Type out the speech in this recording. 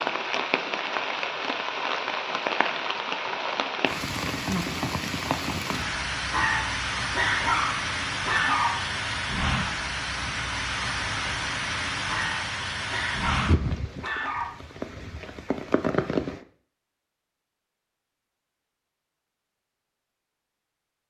(no speech)